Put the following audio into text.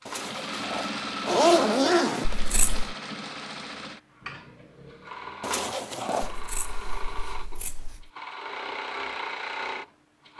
(no speech)